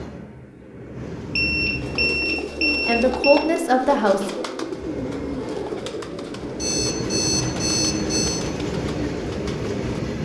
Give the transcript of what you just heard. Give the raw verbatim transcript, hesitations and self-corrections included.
and the coldness of the house.